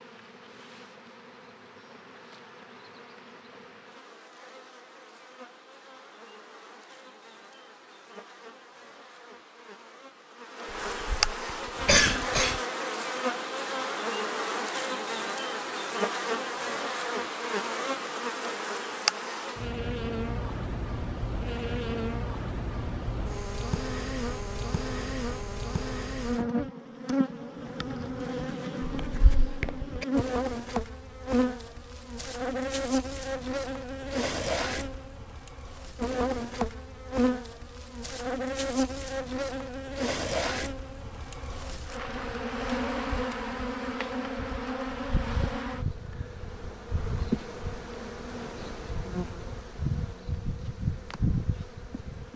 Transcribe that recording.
(no speech)